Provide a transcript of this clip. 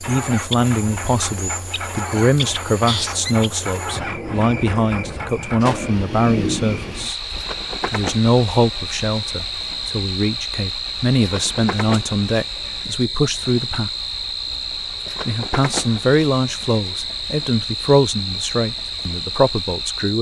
Even if landing were possible, the grimmest crevassed snow slopes lie behind to cut one off from the barrier surface. There is no hope of shelter till we reach Cape. Many of us spent the night on deck as we pushed through the pack. We have passed some very large floes, evidently frozen in the strait, and that the proper boat's crew